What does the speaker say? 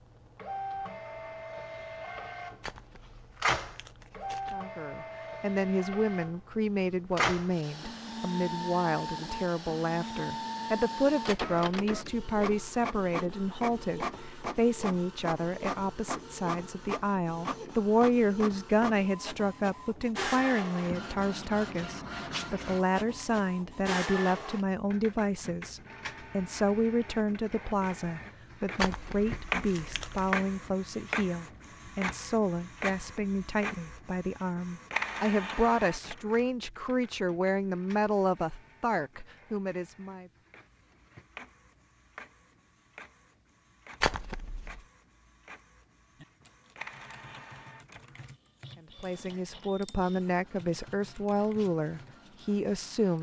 And then his women cremated what remained, amid wild and terrible laughter. At the foot of the throne, these two parties separated and halted, facing each other at opposite sides of the aisle. The warrior whose gun I had struck up looked inquiringly at Tars Tarkas, but the latter signed that I be left to my own devices, and so we returned to the plaza, with my great beast following close at heel, and Sola grasping me tightly by the arm. I have brought a strange creature wearing the metal of a Thark, whom it is my... And placing his foot upon the neck of his erstwhile ruler, he assumed